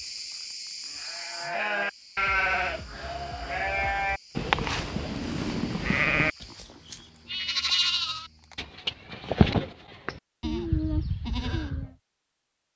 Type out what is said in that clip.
(no speech)